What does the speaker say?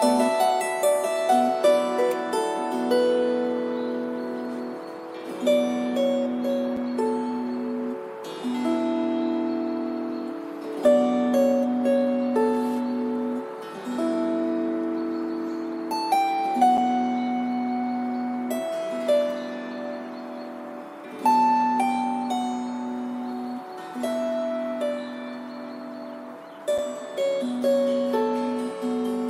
(no speech)